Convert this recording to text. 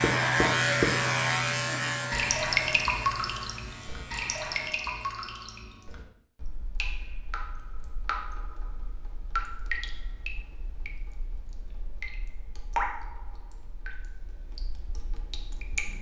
(no speech)